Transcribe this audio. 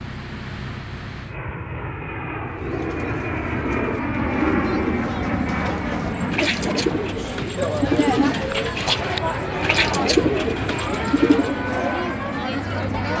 (no speech)